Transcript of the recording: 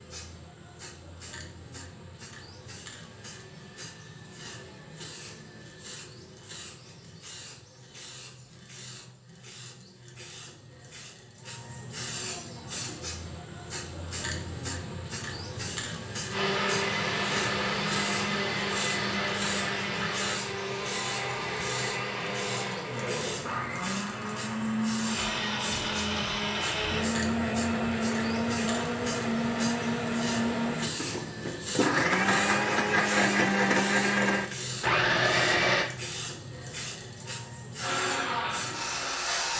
(no speech)